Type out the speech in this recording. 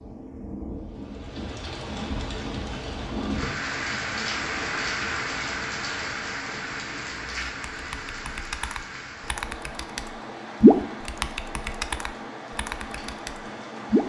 (no speech)